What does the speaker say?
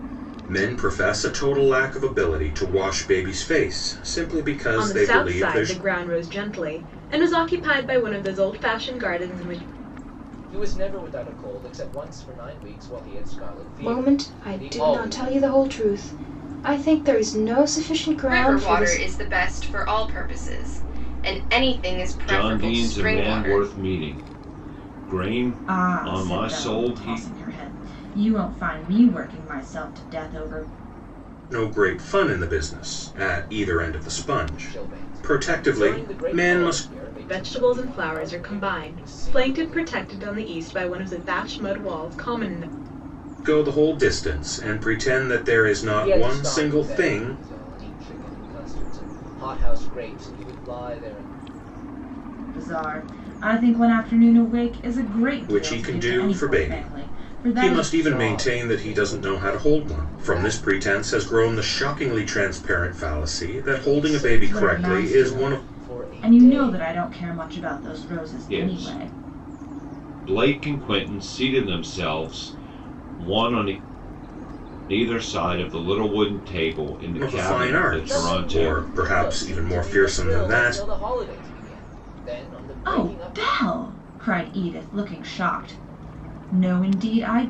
Men profess a total lack of ability to wash baby's face, simply because they believe On the south side, the ground rose gently, and was occupied by one of those old-fashioned gardens in which... He was never without a cold, except once for 9 weeks while he had scarlet fever. Moment, I did not tell you the whole truth. I think there is no sufficient ground river water is the best for all purposes, and anything is preferable to spring water. John Dean's a man worth meeting. Grain on my soul, you won't find me working myself to death over... No great fun in the business, at either end of the sponge. Protectively, man must... Vegetables and flowers are combined, flanked and protected on the east by one of the thatched mud walls common in the... Go the whole distance and pretend that there is not one single thing... Hothouse grapes, and he would lie there and... Bizarre. I think one afternoon awake is a great deal which he can do for baby. He must even maintain that he doesn't know how to hold one. From this pretense has grown the shockingly transparent fallacy that holding a baby correctly is one of... And you know that I don't care much about those roses anyway. Blake and Quentin seated themselves, one on either side of the little wooden table in the cabinet of the Toronto. Or perhaps even more fearsome than that. Oh, Belle! Cried Edith, looking shocked. No, indeed, I